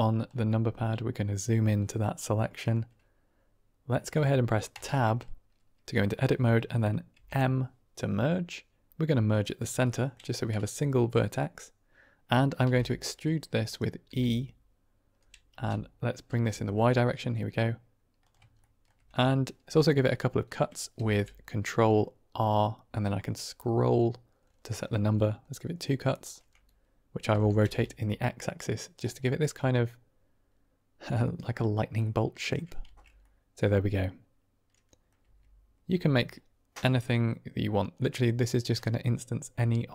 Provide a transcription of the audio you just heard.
on the number pad, we're going to zoom into that selection. Let's go ahead and press Tab to go into edit mode and then M to merge. We're going to merge at the center just so we have a single vertex. And I'm going to extrude this with E. And let's bring this in the Y direction. Here we go. And let's also give it a couple of cuts with Control R, and then I can scroll to set the number. Let's give it 2 cuts, which I will rotate in the X axis just to give it this kind of like a lightning bolt shape. So there we go. You can make anything that you want. Literally, this is just going to instance any